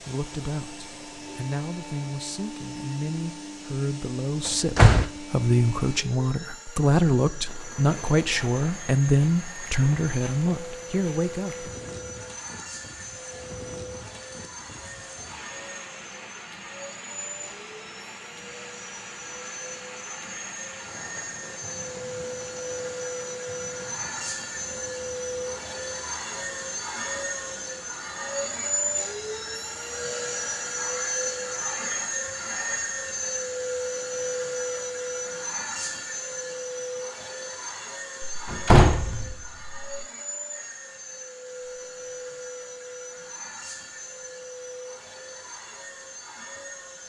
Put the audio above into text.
looked about, and now the thing was sinking, and Minnie heard the low sip of the encroaching water. The latter looked, not quite sure, and then turned her head and looked. "Here, wake up."